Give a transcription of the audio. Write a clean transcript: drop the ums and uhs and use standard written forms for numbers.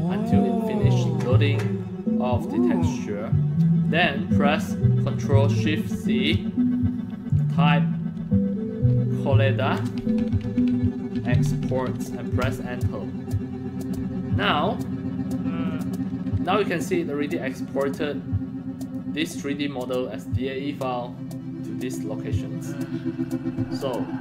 until it finishes loading of the texture. Then press Ctrl+Shift+C, type Koleda, export, and press enter. Now you can see it already exported this 3D model as DAE file to these locations. So